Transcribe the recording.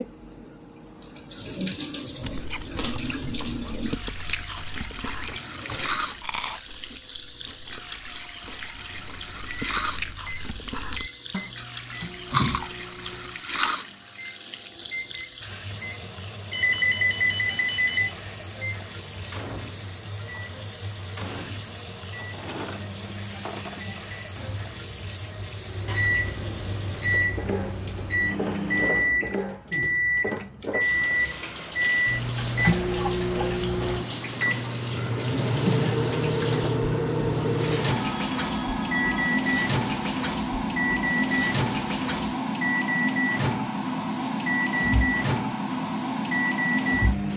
(no speech)